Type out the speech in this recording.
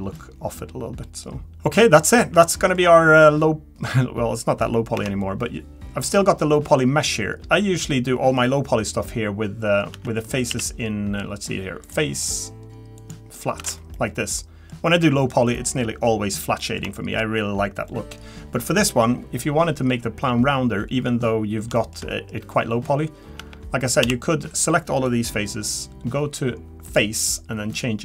look off it a little bit. So okay, that's it. That's gonna be our low, well, it's not that low poly anymore, but I've still got the low poly mesh here. I usually do all my low poly stuff here with the faces in, let's see here, face, flat, like this. When I do low poly, it's nearly always flat shading for me. I really like that look. But for this one, if you wanted to make the clown rounder, even though you've got it quite low poly, like I said, you could select all of these faces, go to face, and then change